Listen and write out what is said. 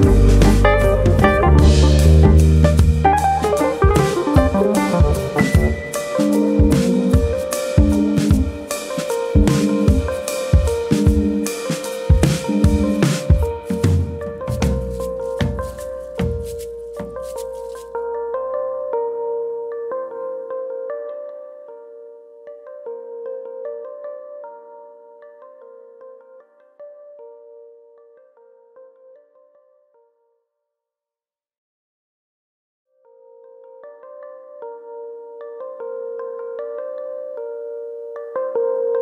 (no speech)